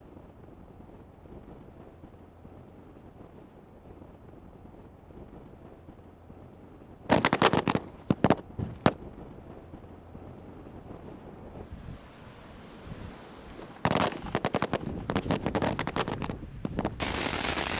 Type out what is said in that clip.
(no speech)